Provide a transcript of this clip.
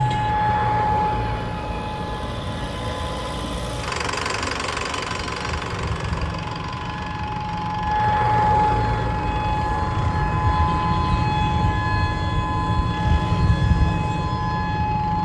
(no speech)